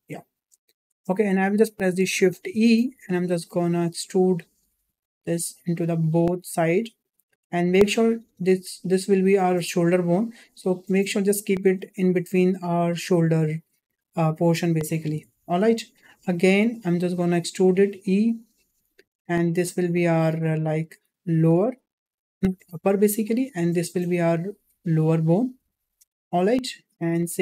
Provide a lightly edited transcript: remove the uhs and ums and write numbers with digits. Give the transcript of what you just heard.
Yeah. Okay, and I will just press the Shift E, and I'm just gonna extrude this into the both side, and make sure this will be our shoulder bone. So make sure just keep it in between our shoulder portion basically. All right, again I'm just gonna extrude it E, and this will be our like lower, upper basically, and this will be our lower bone. All right, and